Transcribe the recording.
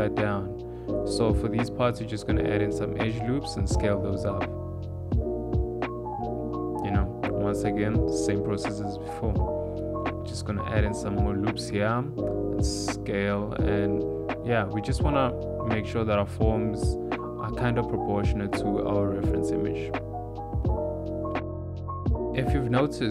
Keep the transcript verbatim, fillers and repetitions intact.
that down. So for these parts, you're just going to add in some edge loops and scale those up. You know, once again, same process as before. Just going to add in some more loops here and scale. And yeah, we just want to make sure that our forms are kind of proportionate to our reference image. If you've noticed,